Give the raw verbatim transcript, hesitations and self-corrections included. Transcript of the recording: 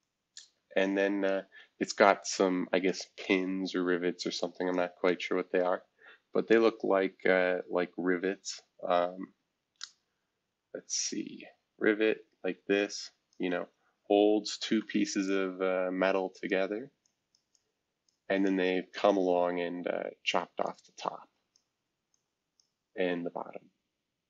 and then uh, it's got some, I guess, pins or rivets or something. I'm not quite sure what they are, but they look like uh, like rivets. Um, let's see, rivet like this, you know, holds two pieces of uh, metal together, and then they've come along and uh, chopped off the top and the bottom.